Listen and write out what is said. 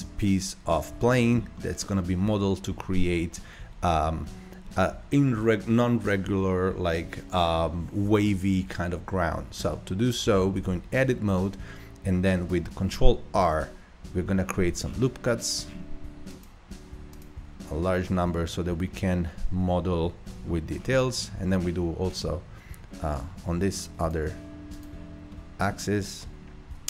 piece of plane that's going to be modeled to create non-regular, like wavy kind of ground. So to do so, we go in edit mode, and then with Control R, we're going to create some loop cuts, a large number, so that we can model with details. And then we do also on this other axis,